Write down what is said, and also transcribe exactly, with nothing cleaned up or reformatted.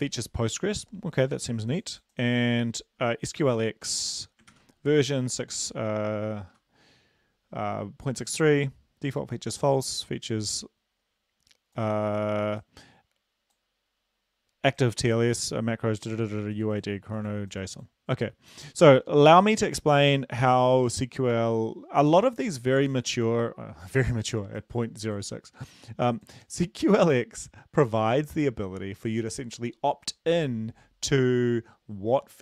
features Postgres. Okay, that seems neat. And uh, S Q L X version six uh, uh, point six three, default features false, features uh, active T L S, uh, macros, da, da, da, da, U A D, chrono, JSON. Okay, so allow me to explain how S Q L, a lot of these very mature, uh, very mature at zero point zero six, um, S Q L X provides the ability for you to essentially opt in to what